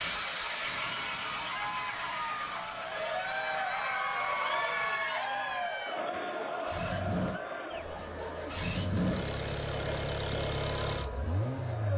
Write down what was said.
(no speech)